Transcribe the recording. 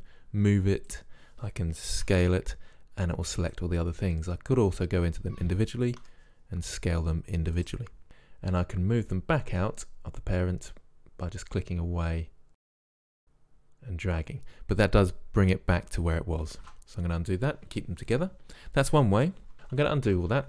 move it, I can scale it, and it will select all the other things. I could also go into them individually and scale them individually. And I can move them back out of the parent by just clicking away and dragging. But that does bring it back to where it was. So I'm going to undo that, keep them together. That's one way. I'm going to undo all that.